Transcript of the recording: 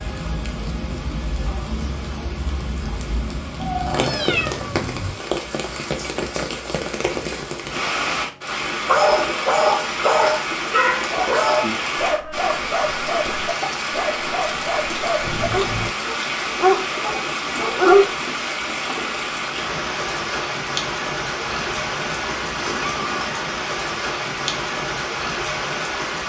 (no speech)